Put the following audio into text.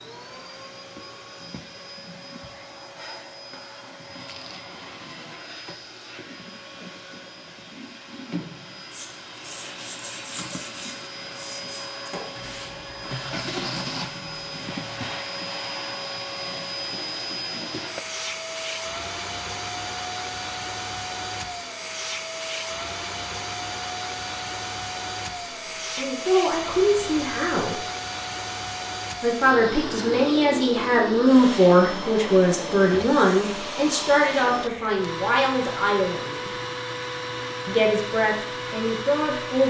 Though I couldn't see how. My father picked as many as he had room for, which was 31, and started off to find Wild Island. To get his breath, and he thought over